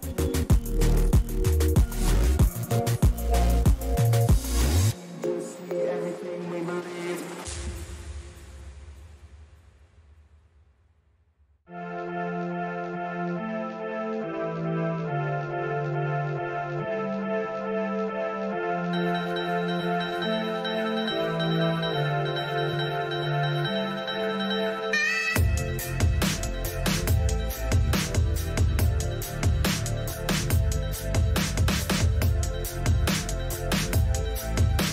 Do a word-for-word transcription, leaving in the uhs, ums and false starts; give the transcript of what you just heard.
(no speech)